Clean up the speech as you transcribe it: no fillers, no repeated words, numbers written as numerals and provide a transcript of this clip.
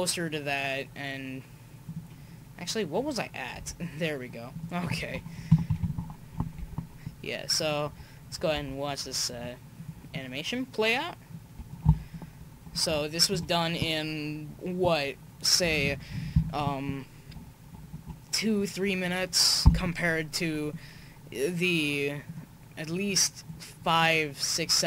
closer to that, and actually, what was I at? There we go. Okay. Yeah, so let's go ahead and watch this animation play out. So this was done in, what, say, 2-3 minutes compared to the at least 5, 6, 7